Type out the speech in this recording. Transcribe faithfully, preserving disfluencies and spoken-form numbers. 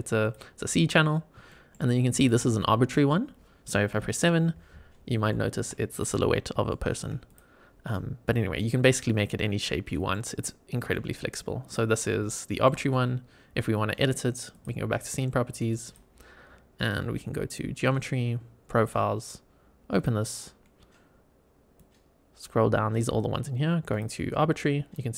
it's a, it's a C channel. And then you can see this is an arbitrary one. So if I press seven, you might notice it's the silhouette of a person. Um, but anyway, you can basically make it any shape you want. It's incredibly flexible. So this is the arbitrary one. If we want to edit it, we can go back to scene properties and we can go to geometry, profiles, open this, scroll down. These are all the ones in here. Going to arbitrary, you can